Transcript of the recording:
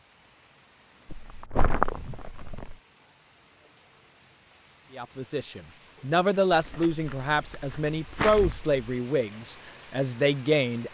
the opposition, nevertheless losing perhaps as many pro-slavery Whigs as they gained